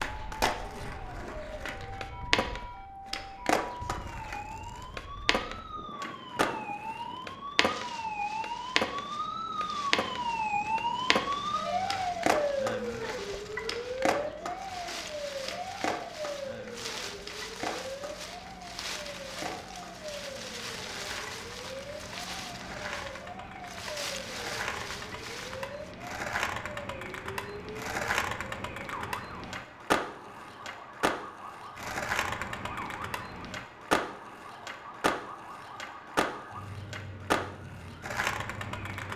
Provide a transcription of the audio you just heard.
(no speech)